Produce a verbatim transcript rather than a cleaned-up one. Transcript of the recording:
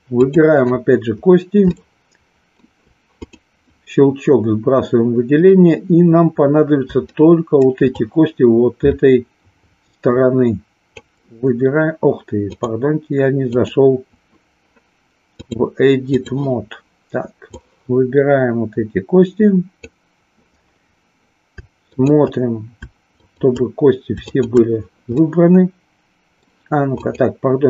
Выбираем опять же кости. Щелчок, сбрасываем выделение. И нам понадобится только вот эти кости вот этой стороны. Выбираем. Ох ты, пардонте, я не зашел в Edit Mode. Так, выбираем вот эти кости. Смотрим, чтобы кости все были выбраны. А, ну-ка, так, пардон.